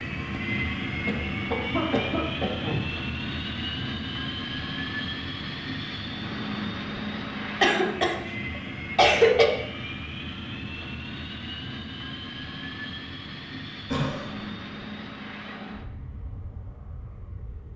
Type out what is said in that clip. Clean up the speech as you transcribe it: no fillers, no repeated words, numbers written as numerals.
(no speech)